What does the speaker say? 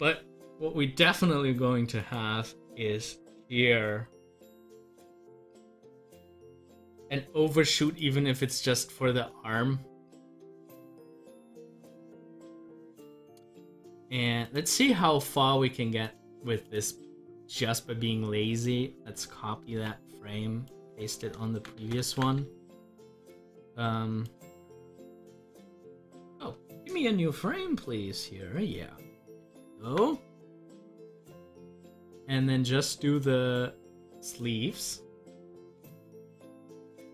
But what we definitely going to have is here an overshoot, even if it's just for the arm. And let's see how far we can get with this just by being lazy. Let's copy that frame, paste it on the previous one. Oh, give me a new frame, please, here. Yeah. Oh. And then just do the sleeves.